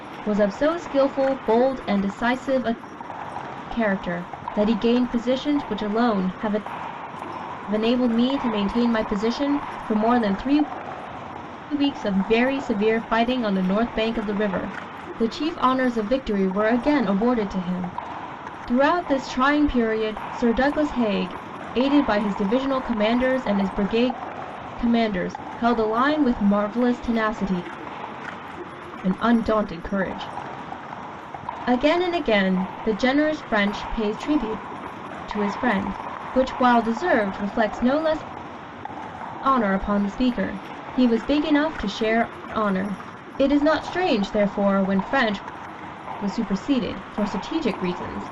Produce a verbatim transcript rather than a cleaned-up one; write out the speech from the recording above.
was of so skillful, bold, and decisive a character, that he gained positions which alone have enabled me to maintain my position for more than three weeks of very severe fighting on the north bank of the river. The chief honors of victory were again awarded to him. Throughout this trying period, Sir Douglas Haig, aided by his divisional commanders and his brigade commanders, held the line with marvelous tenacity and undaunted courage. Again and again, the generous French pays tribute to his friend, which, while deserved, reflects no less honor upon the speaker. He was big enough to share honor. It is not strange, therefore, when French was superseded, for strategic reasons,